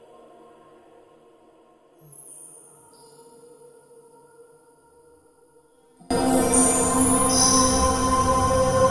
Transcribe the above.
(no speech)